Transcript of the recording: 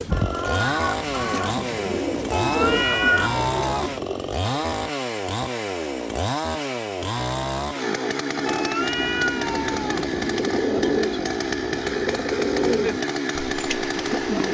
(no speech)